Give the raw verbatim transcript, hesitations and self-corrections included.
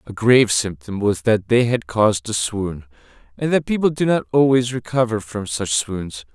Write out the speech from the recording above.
A grave symptom was that they had caused a swoon, and that people do not always recover from such swoons.